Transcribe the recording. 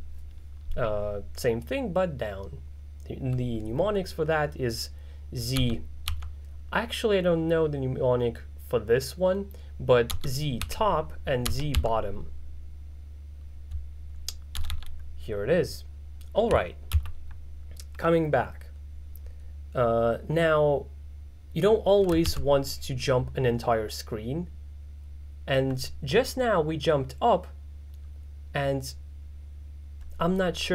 Same thing, but down. The mnemonics for that is Z. Actually, I don't know the mnemonic for this one, but Z top and Z bottom. Here it is. All right, coming back. Now, you don't always want to jump an entire screen. And just now we jumped up, and I'm not sure